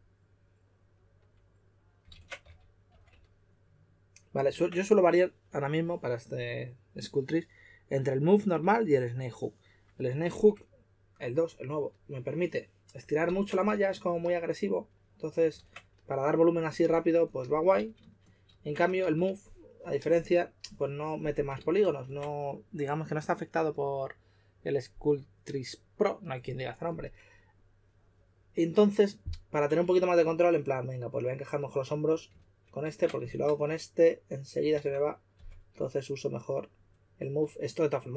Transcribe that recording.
Vale, yo suelo variar ahora mismo para este Skulltrees entre el Move normal y el Snake Hook. El Snake Hook, el 2, el nuevo, me permite estirar mucho la malla, es como muy agresivo. Entonces, para dar volumen así rápido, pues va guay. En cambio, el Move, a diferencia, pues no mete más polígonos. No, digamos que no está afectado por el Skulltrees Pro, no hay quien diga este nombre. Entonces, para tener un poquito más de control, en plan, venga, pues le voy a encajar mejor los hombros con este, porque si lo hago con este, enseguida se me va. Entonces uso mejor el Move. Esto de todas formas